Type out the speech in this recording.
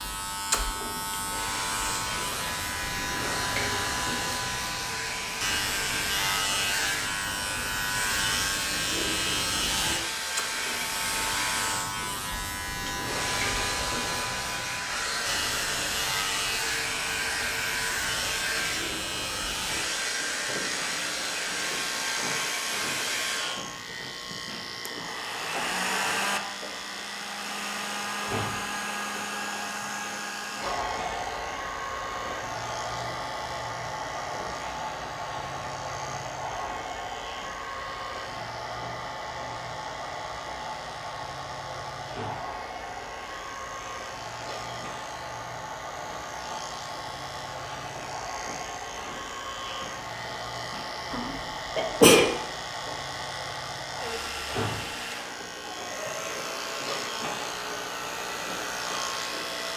(no speech)